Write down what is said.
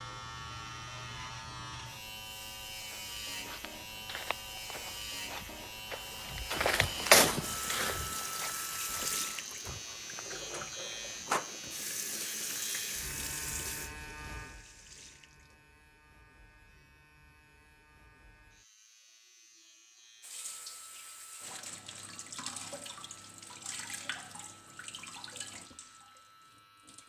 (no speech)